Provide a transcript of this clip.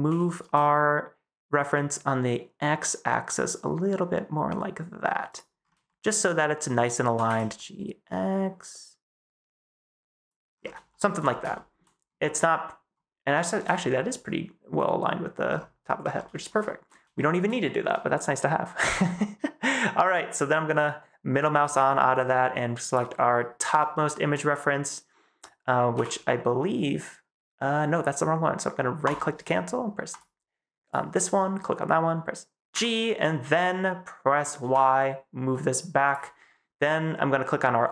move our reference on the x-axis a little bit more like that, just so that it's nice and aligned. GX, yeah, something like that. It's not, and actually that is pretty well aligned with the top of the head, which is perfect. We don't even need to do that, but that's nice to have. All right, so then I'm gonna middle mouse on out of that and select our topmost image reference, which I believe, no, that's the wrong one. So I'm gonna right click to cancel and press this one, click on that one, press G, and then press Y, move this back. Then I'm gonna click on our